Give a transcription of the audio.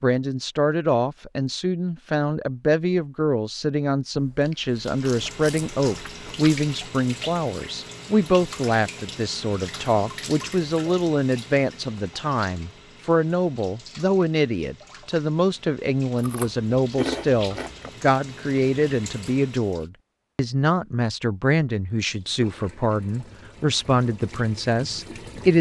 Brandon started off and soon found a bevy of girls sitting on some benches under a spreading oak, weaving spring flowers. We both laughed at this sort of talk, which was a little in advance of the time, for a noble, though an idiot, to the most of England was a noble still, God created and to be adored. "It is not Master Brandon who should sue for pardon," responded the princess. "It is